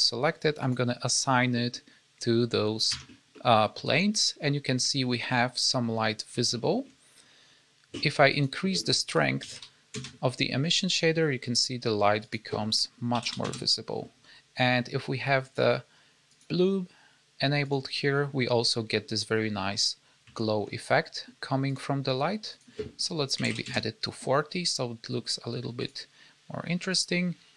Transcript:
selected, I'm going to assign it to those planes, and you can see we have some light visible. If I increase the strength of the emission shader, you can see the light becomes much more visible. And if we have the blue enabled here, we also get this very nice glow effect coming from the light. So let's maybe add it to 40 so it looks a little bit more interesting.